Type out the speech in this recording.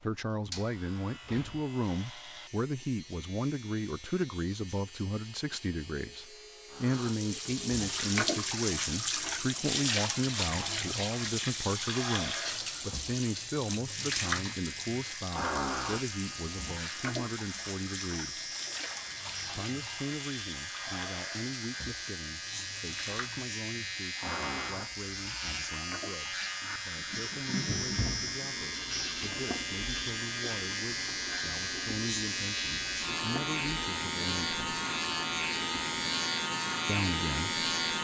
Sir Charles Blagden went into a room where the heat was 1 degree or 2 degrees above 260 degrees, and remained 8 minutes in this situation, frequently walking about to all the different parts of the room, but standing still most of the time in the coolest spot where the heat was above 240 degrees. Upon this chain of reasoning, and without any weak misgiving, they charged my growing escapement of a black raven on the ground of red. By a careful manipulation of the dropper, the disk may be filled with water which, notwithstanding the intention, never reaches the balloon. Down again.